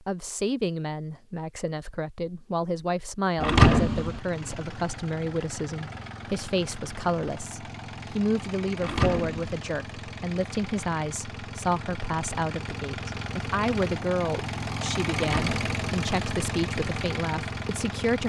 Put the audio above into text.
Of saving men, Maxineff corrected, while his wife smiled as at the recurrence of a customary witticism. His face was colorless. He moved the lever forward with a jerk, and lifting his eyes, saw her pass out of the gate. If I were the girl, she began, and checked the speech with a faint laugh, it's secure to